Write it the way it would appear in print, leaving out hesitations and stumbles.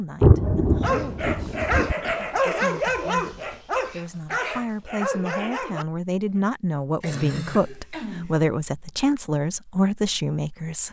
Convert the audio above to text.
night and the whole there was not a fireplace in the whole town where they did not know what was being cooked, whether it was at the Chancellor's or at the shoemaker's.